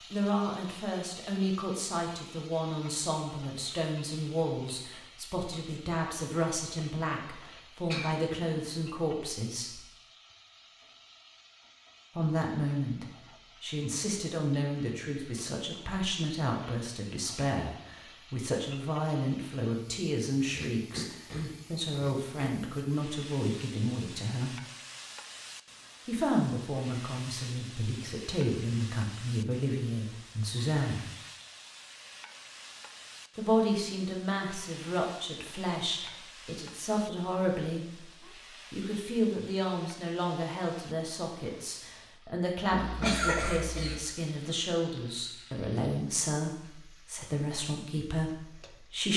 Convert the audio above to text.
There are at first only caught sight of the wan ensemble of stones and walls, spotted with dabs of russet and black, formed by the clothes and corpses. From that moment, she insisted on knowing the truth with such a passionate outburst of despair, with such a violent flow of tears and shrieks, that her old friend could not avoid giving way to her. He found the former commissary of police at table in the company of Olivier and Suzanne. The body seemed a mass of ruptured flesh. It had suffered horribly. You could feel that the arms no longer held to their sockets, and the clavicles were piercing the skin of the shoulders. "You're alone, sir," said the restaurant keeper. She